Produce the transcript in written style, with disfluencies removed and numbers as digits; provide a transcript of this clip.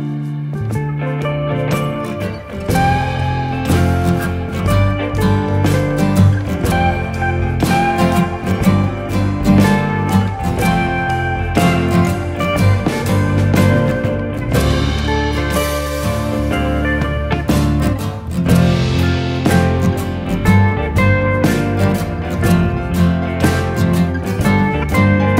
(no speech)